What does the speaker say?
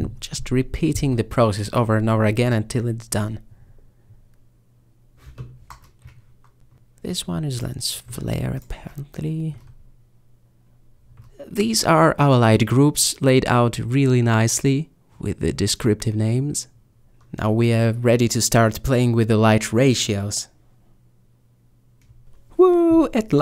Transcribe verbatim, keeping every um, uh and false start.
just repeating the process over and over again until it's done. This one is lens flare, apparently. These are our light groups laid out really nicely with the descriptive names. Now we are ready to start playing with the light ratios. Woo! At